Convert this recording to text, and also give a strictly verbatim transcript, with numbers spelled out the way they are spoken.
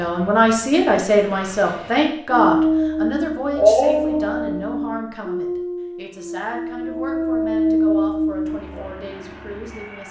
And when I see it, I say to myself, thank God, another voyage safely done and no harm come of it. It's a sad kind of work for a man to go off for a twenty-four days cruise, leaving a